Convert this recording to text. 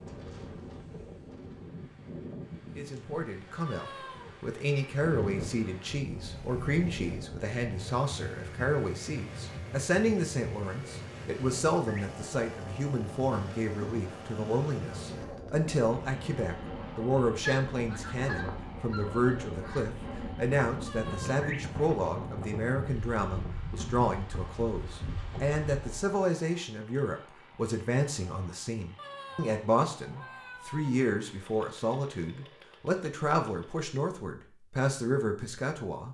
is imported Kummel with any caraway seeded cheese or cream cheese with a handy saucer of caraway seeds. Ascending the St. Lawrence, it was seldom that the sight of a human form gave relief to the loneliness. Until, at Quebec, the roar of Champlain's cannon from the verge of the cliff announced that the savage prologue of the American drama was drawing to a close, and that the civilization of Europe was advancing on the scene. At Boston, 3 years before a solitude, let the traveler push northward, past the river Piscataqua,